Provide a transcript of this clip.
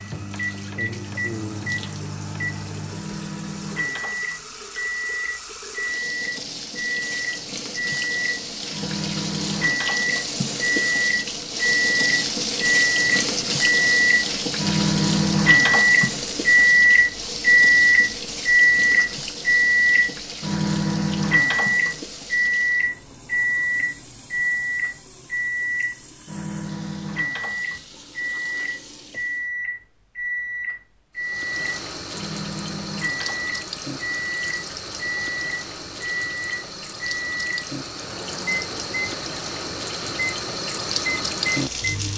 Thank you.